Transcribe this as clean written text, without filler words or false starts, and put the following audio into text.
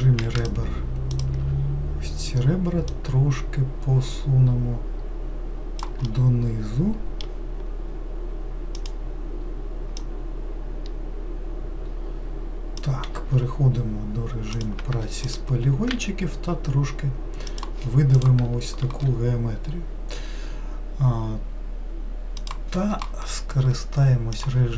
Ребер. Ось ці ребра трошки посунемо донизу. Так, переходимо до режиму праці з полігончиків та трошки видавимо ось таку геометрію. Та скористаємось режимом